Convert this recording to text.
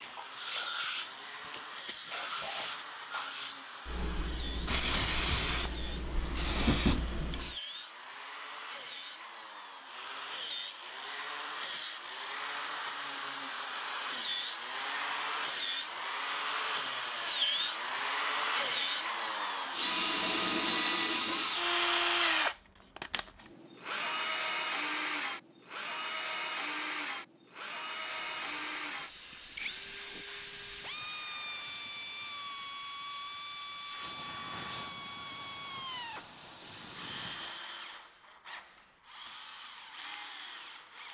(no speech)